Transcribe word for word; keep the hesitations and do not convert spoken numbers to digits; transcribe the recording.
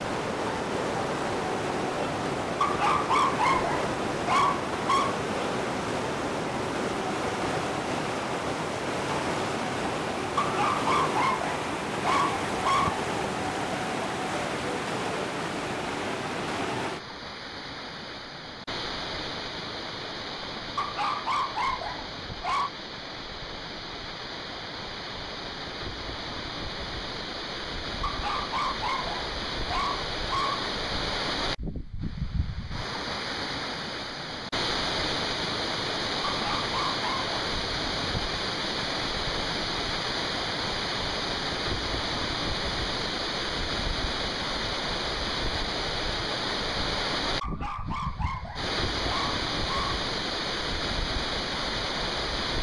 (no speech)